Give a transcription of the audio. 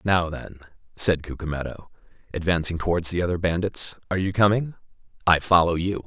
"Now then," said Cucumetto, advancing towards the other bandits, "are you coming? I follow you."